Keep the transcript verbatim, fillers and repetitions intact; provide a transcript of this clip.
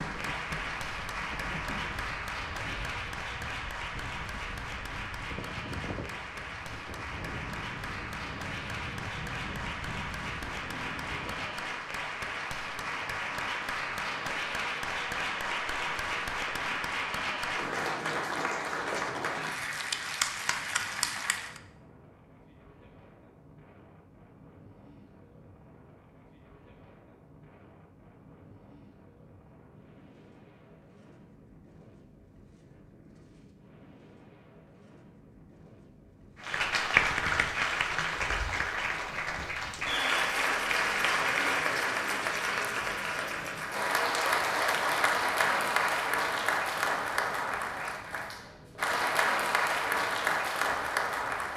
(no speech)